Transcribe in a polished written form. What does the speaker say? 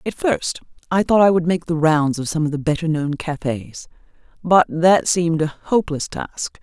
At first, I thought I would make the rounds of some of the better-known cafes, but that seemed a hopeless task,